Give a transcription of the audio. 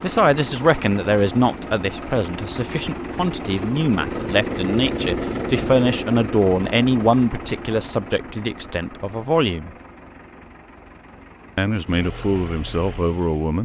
Besides, it is reckoned that there is not at this present a sufficient quantity of new matter left in nature to furnish and adorn any one particular subject to the extent of a volume. Man has made a fool of himself over a woman.